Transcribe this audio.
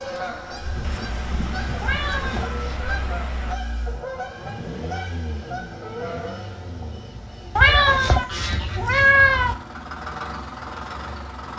(no speech)